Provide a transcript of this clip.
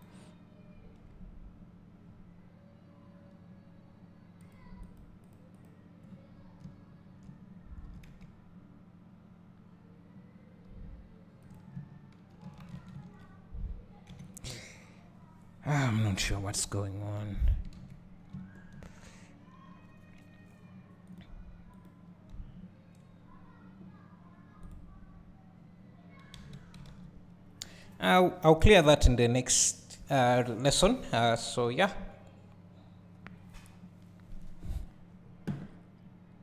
I'm not sure what's going on. I'll clear that in the next lesson. So yeah.